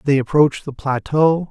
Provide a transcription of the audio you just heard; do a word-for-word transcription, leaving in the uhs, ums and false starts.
They approached the plateau,